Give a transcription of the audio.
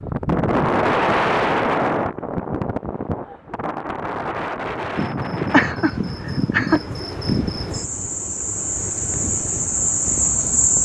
(no speech)